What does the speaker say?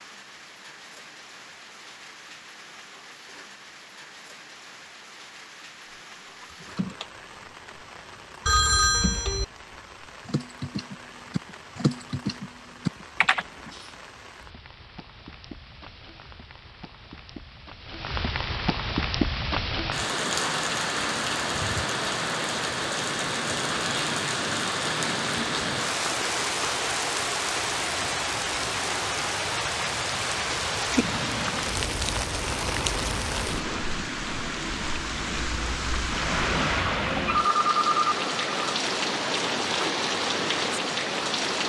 (no speech)